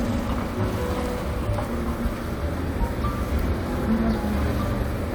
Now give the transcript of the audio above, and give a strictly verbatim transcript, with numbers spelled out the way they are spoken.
(no speech)